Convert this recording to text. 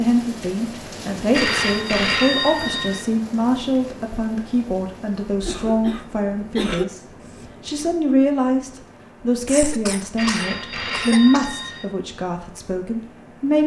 Henry theme, and played it so that a full orchestra seemed marshalled upon the keyboard under those strong, firing fingers. She suddenly realised, though scarcely understanding it, the must of which Garth had spoken.